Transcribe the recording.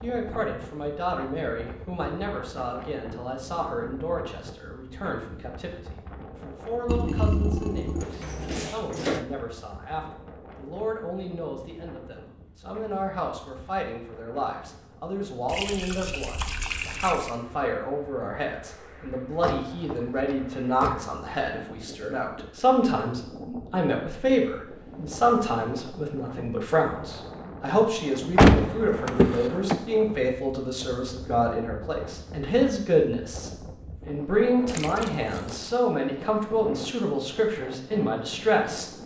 Here I parted from my daughter Mary, whom I never saw again till I saw her in Dorchester, returned from captivity, and from 4 little cousins and neighbors, some of whom I never saw afterward. The Lord only knows the end of them. Some in our house were fighting for their lives, others wallowing in their blood, the house on fire over our heads, and the bloody heathen ready to knock us on the head, if we stirred out. Sometimes I met with favor, and sometimes with nothing but frowns. I hope she is reaping the fruit of her good labors, being faithful to the service of God in her place, and His goodness in bringing to my hands so many comfortable and suitable Scriptures in my distress.